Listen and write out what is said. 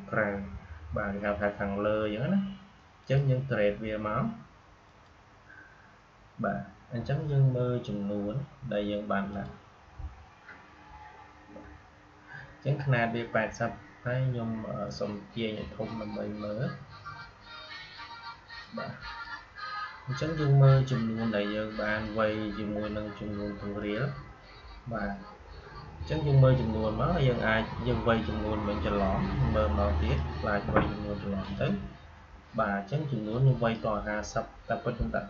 prang bà gặp phải thằng lơ vậy đó chân nhân trade về máu bà anh chấm dương mơ chùm nuốn đây dân bạn là chân khna bị bạc sập hay nhung ở sông chia nhận thông là mình mới bà chân dương mơ chùm nuốn đây dân bạn vây chỉ mùi nâng chùm nuốn thằng ría bà chân dương mơ chùm nuốn máu dân ai dân vây chùm nuốn mình cho lỏng mơ màu tiết lại vây chùm nuốn cho lỏng tới bà chân chùm nuốn như vây tòa hà sập tập bên chúng ta